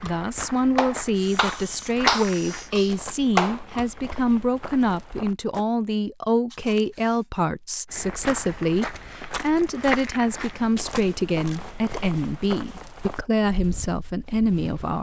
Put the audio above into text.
Thus one will see that the straight wave AC has become broken up into all the OKL parts successively, and that it has become straight again at NB. Declare himself an enemy of ours.